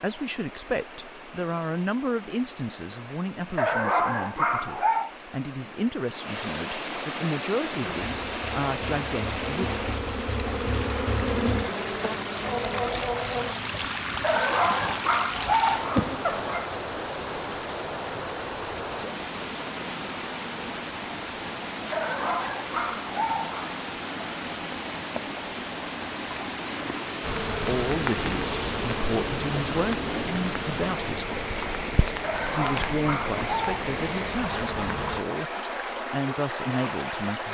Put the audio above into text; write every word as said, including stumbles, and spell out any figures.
As we should expect, there are a number of instances of warning apparitions in antiquity, and it is interesting to note that the majority of these are gigantic woodmen. All that he was important in his work and about his work, perhaps. He was warned by a spectre that his house was going to fall, and thus enabled to make his